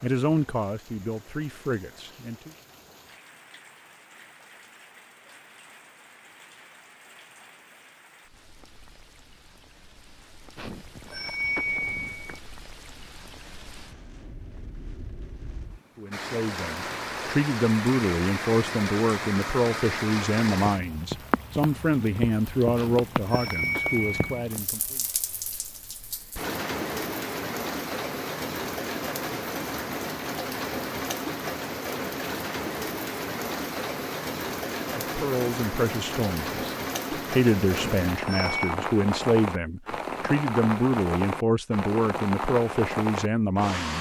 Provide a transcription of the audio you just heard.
At his own cost, he built 3 frigates and 2... who enslaved them, treated them brutally, and forced them to work in the pearl fisheries and the mines. Some friendly hand threw out a rope to Hawkins, who was clad in complete... pearls and precious stones, hated their Spanish masters, who enslaved them, treated them brutally, and forced them to work in the pearl fisheries and the mines.